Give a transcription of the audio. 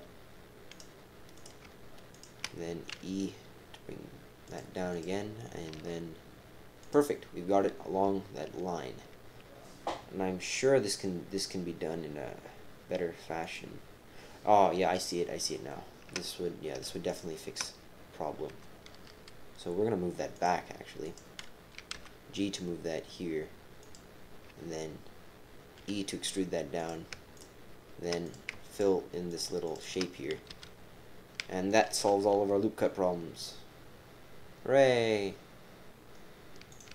then E to bring that down again, and then perfect. We've got it along that line, and I'm sure this can be done in a better fashion. Oh yeah, I see it now. This would definitely fix the problem. So we're gonna move that back actually. G to move that here, and then E to extrude that down, then fill in this little shape here, and that solves all of our loop cut problems. Hooray!